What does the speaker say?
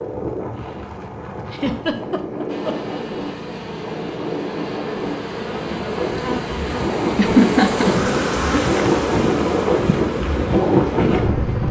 (no speech)